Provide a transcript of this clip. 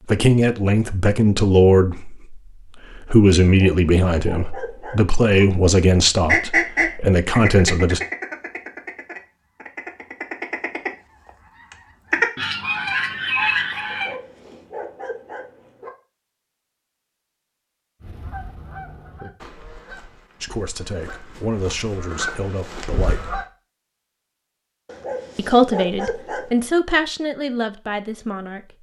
The king at length beckoned to Lord, who was immediately behind him. The play was again stopped, and the contents of the course to take. One of the soldiers held up the light. He cultivated, and so passionately loved by this monarch,